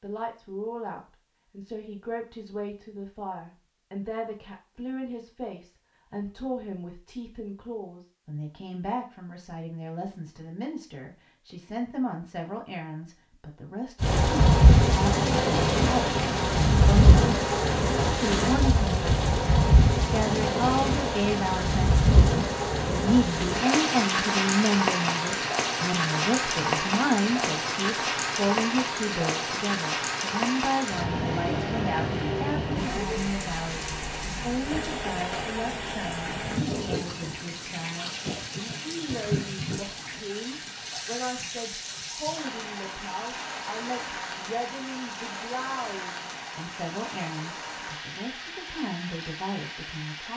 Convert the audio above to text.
The lights were all out, and so he groped his way to the fire, and there the cat flew in his face and tore him with teeth and claws. When they came back from reciting their lessons to the minister, she sent them on several errands, but the rest of the gathered all the gay Valentines together. There needn't be any end to the remembering of it, and my birthday is mine, said Keith, folding his two bills together. One by one the lights went out every side in the valley, only to find the left side was the good side. You know, Lottie, when I said holding the cow, I meant reddening the ground. And several errands, but the rest of the time they divided between the